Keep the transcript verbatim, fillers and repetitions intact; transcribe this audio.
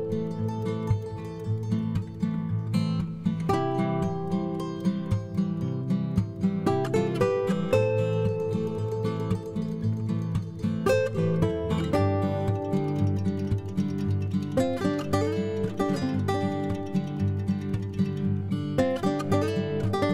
(no speech)